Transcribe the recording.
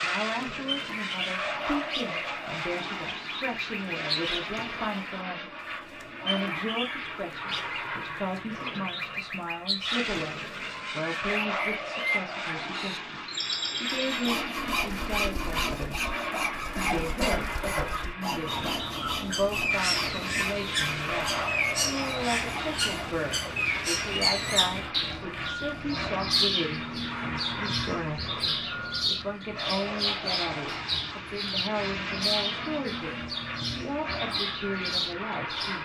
Now afterwards, her mother stooped in, and there she was, stretching away with her black pinafore on it. An absorbed expression which caused Mrs. March to smile and slip away, well pleased with the success of her suggestion. She gave her instead of her mother. He gave her affection and wisdom, and both found consolation in the rest. They were like a checkered bird, pretty outside, with silky soft within, and sweet journal. If one can only get at it, but then the heroine of the moral story book. Love of the period of her life,